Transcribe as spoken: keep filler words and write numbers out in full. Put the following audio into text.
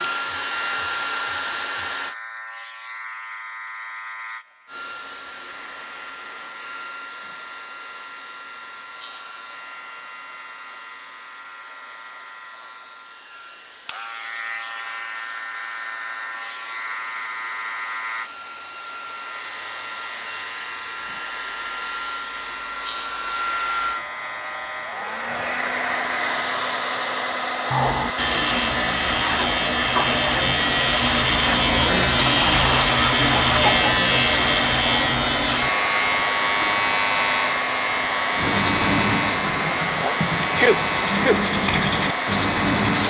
Shoot! Shoot!